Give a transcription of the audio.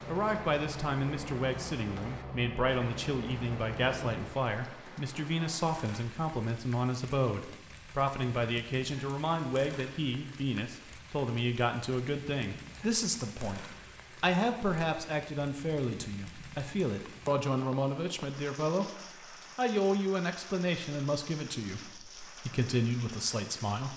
Arrived by this time in Mr. Wegg's sitting room, made bright on the chill evening by gaslight and fire, Mr. Venus softens and compliments him on his abode, profiting by the occasion to remind Wegg that he, Venus, told him he had got into a good thing. "This is the point. I have perhaps acted unfairly to you. I feel it. Rojan Romanovich, my dear fellow, I owe you an explanation and must give it to you," he continued with a slight smile.